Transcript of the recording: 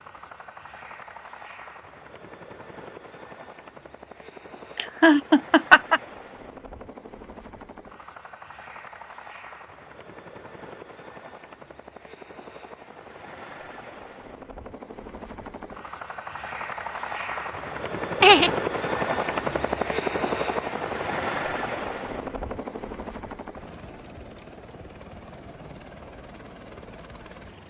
(no speech)